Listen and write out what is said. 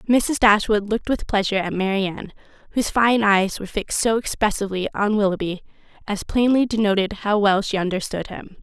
Mrs. Dashwood looked with pleasure at Marianne, whose fine eyes were fixed so expressively on Willoughby, as plainly denoted how well she understood him.